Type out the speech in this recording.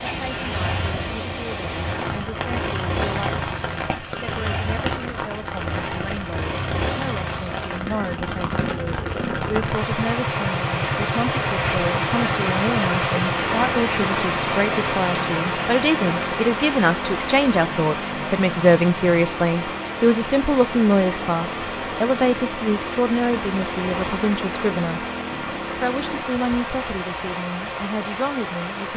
Try to not be irritating, I'm just gonna chase you a lot easier, separating everything that fell apart like a rainbow. No accidents here, no, the focus cleared. Ruth thought of nervous trembling, which Monte Cristo, a connoisseur in all emotions, rightly attributed to great disquietude. "But it isn't. It is given us to exchange our thoughts," said Mrs. Irving seriously. He was a simple-looking lawyer's clerk, elevated to the extraordinary dignity of a provincial scrivener. "For I wish to see my new property this evening, and had you gone with me, you could